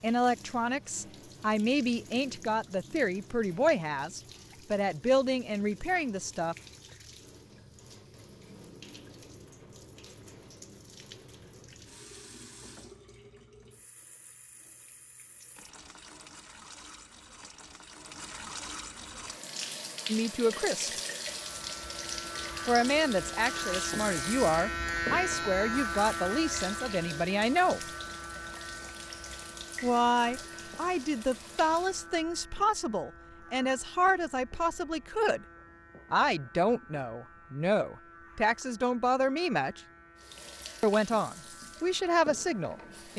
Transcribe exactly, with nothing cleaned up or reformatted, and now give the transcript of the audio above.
In electronics, I maybe ain't got the theory Pretty Boy has, but at building and repairing the stuff, me to a crisp. For a man that's actually as smart as you are, I swear you've got the least sense of anybody I know. Why, I did the foulest things possible, and as hard as I possibly could. I don't know. No. Taxes don't bother me much. It went on. We should have a signal.